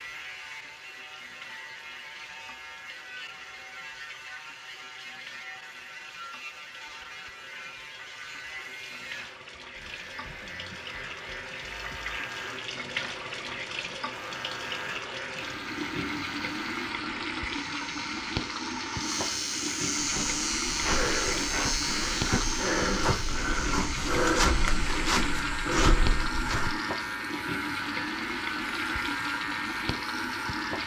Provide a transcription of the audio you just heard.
(no speech)